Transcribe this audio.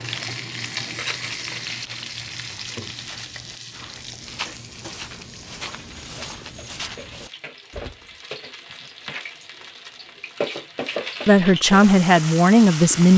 That her chum had warning of this